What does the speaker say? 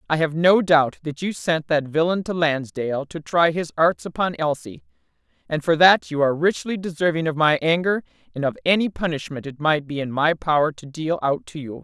I have no doubt that you sent that villain to Lansdale to try his arts upon Elsie, and for that you are richly deserving of my anger and of any punishment it might be in my power to deal out to you.